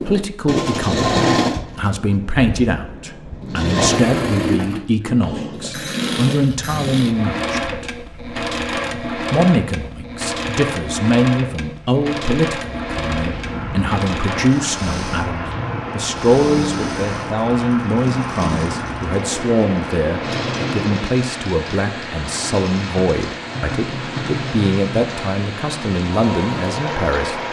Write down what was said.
Political economy has been painted out, and instead we read economics under entirely new management. Modern economics differs mainly from old political economy in having produced no Adam. The strollers with their 1,000 noisy cries who had swarmed there had given place to a black and sullen void, it being at that time the custom in London as in Paris